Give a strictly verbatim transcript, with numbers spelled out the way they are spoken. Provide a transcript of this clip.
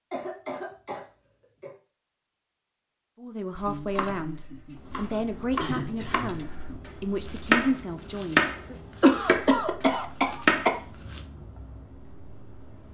Before they were halfway around, and then a great clapping of hands, in which the king himself joined.